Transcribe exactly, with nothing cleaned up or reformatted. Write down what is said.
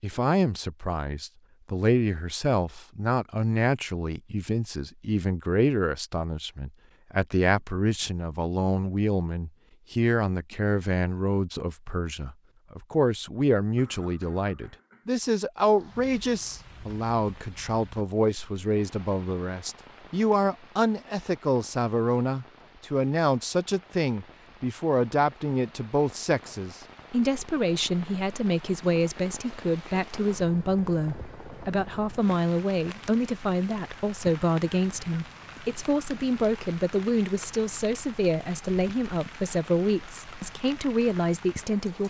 If I am surprised, the lady herself not unnaturally evinces even greater astonishment at the apparition of a lone wheelman here on the caravan roads of Persia. Of course, we are mutually delighted. "This is outrageous!" A loud contralto voice was raised above the rest. "You are unethical, Savonarola, to announce such a thing before adapting it to both sexes." In desperation, he had to make his way as best he could back to his own bungalow, about half a mile away, only to find that also barred against him. Its force had been broken, but the wound was still so severe as to lay him up for several weeks. He came to realize the extent of your